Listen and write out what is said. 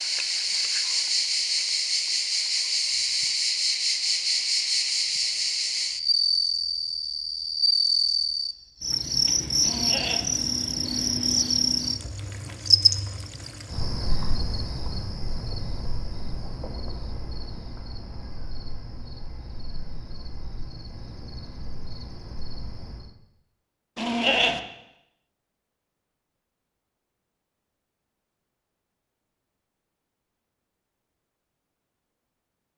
(no speech)